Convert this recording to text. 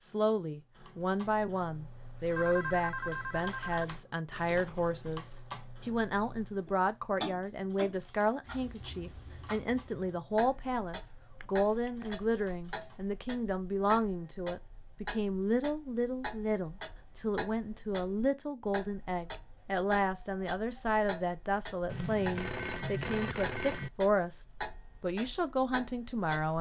Slowly, one by one, they rode back with bent heads and tired horses. She went out into the broad courtyard and waved a scarlet handkerchief, and instantly the whole palace, golden and glittering, and the kingdom belonging to it, became little, till it went into a little golden egg. At last, on the other side of that desolate plain, they came to a thick forest. "But you shall go hunting to morrow.